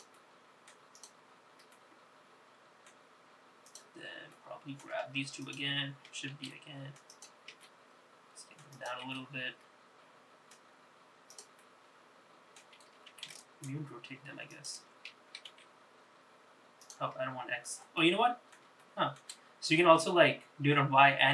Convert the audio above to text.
Then probably grab these two again. Should be again. Let's get them down a little bit. Maybe rotate them, I guess. Oh, I don't want X. Oh, you know what? Huh. So you can also like do it on Y and